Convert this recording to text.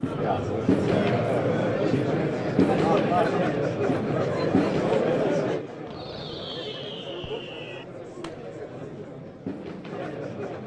(no speech)